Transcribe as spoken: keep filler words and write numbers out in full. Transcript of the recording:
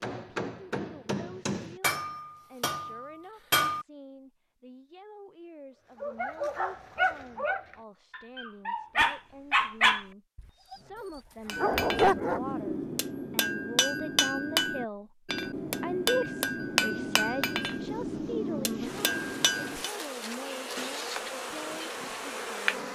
And sure enough, seen the yellow ears of the mildew corn, all standing stout and green. Some of them drank the water and rolled it down the hill. And this, they said, shall speedily happen.